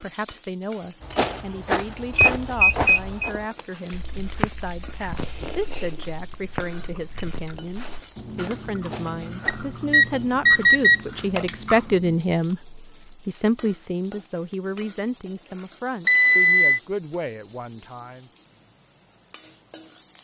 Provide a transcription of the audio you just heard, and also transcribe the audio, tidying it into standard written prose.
Perhaps they know us. And he hurriedly turned off, drawing her after him into a side path. This, said Jack, referring to his companion, is a friend of mine. This news had not produced what she had expected in him. He simply seemed as though he were resenting some affront. Treated me a good way at one time.